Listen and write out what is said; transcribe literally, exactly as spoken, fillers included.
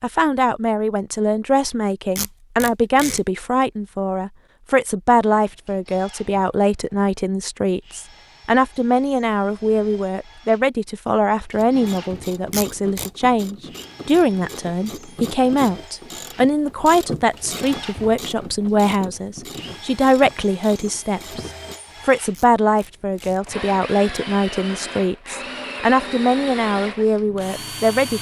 I found out Mary went to learn dressmaking, and I began to be frightened for her, for it's a bad life for a girl to be out late at night in the streets. And after many an hour of weary work, they're ready to follow after any novelty that makes a little change. During that turn, he came out, and in the quiet of that street of workshops and warehouses, she directly heard his steps. For it's a bad life for a girl to be out late at night in the streets, and after many an hour of weary work, they're ready